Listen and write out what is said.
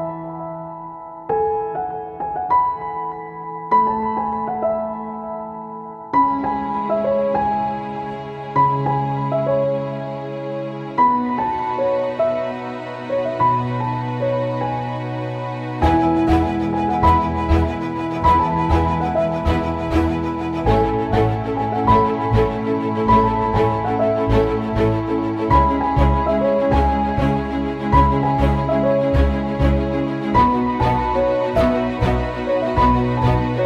(no speech)